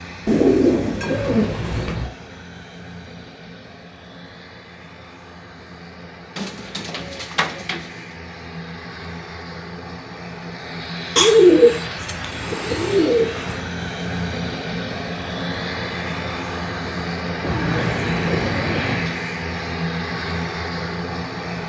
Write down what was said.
(no speech)